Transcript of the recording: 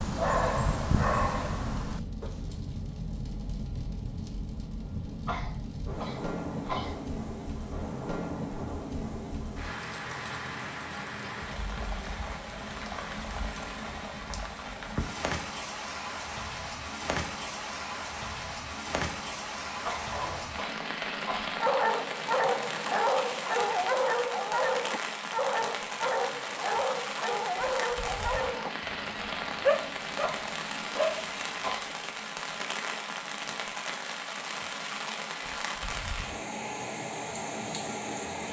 (no speech)